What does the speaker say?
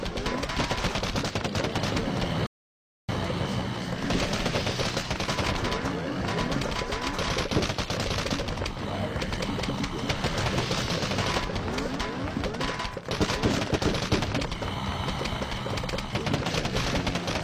(no speech)